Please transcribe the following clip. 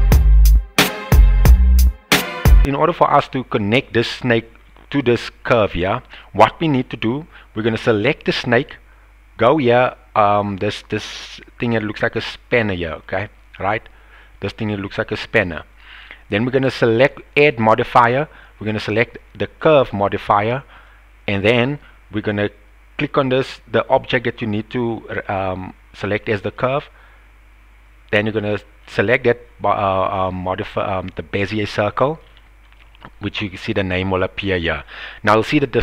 In order for us to connect this snake to this curve here, what we need to do, we're going to select the snake, go here, this thing that looks like a spanner here, okay, right, this thing that looks like a spanner. Then we're going to select add modifier, we're going to select the curve modifier, and then we're going to click on this, the object that you need to select as the curve. Then you're going to select that modify the Bezier circle, which you can see the name will appear here. Now you'll see that the